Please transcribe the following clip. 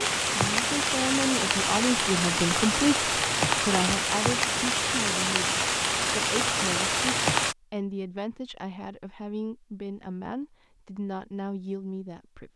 The ceremony of the others would have been complete, could I have added each neighborhood the 8 notices, and the advantage I had of having been a man did not now yield me that privilege.